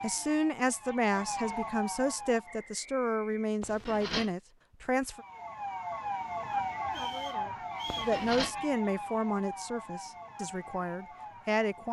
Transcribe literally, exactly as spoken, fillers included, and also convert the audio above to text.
As soon as the mass has become so stiff that the stirrer remains upright in it, transfer that no skin may form on its surface is required. Add a